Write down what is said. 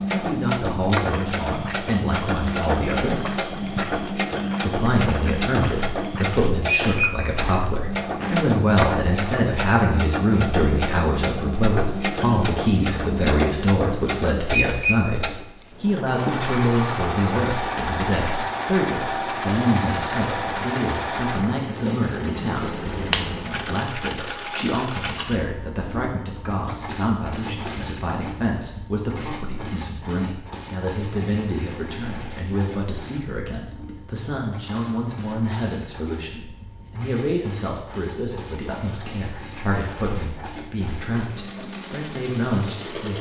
Down the hall finish off, and likewise all the others. Replying in the affirmative, the footman shook like a poplar, and read well that instead of having his room during the hours of repose, all the keys to the various doors which led to the outside, he allowed him to remain holding work during the day. Thirdly, the woman discovered Lydia had spent the night of the murder in town. Lastly, she also declared that the fragment of gauze found by Lucius in the dividing fence was the property of Mrs. Bruni. Now that his divinity had returned, and he was but to see her again, the sun shone once more in the heavens for Lucian, and he arrayed himself for his visit with the utmost care. Hardy footman, being trapped, frankly acknowledged he had